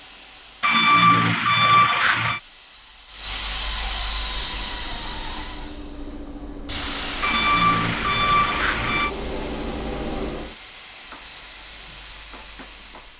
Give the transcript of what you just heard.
(no speech)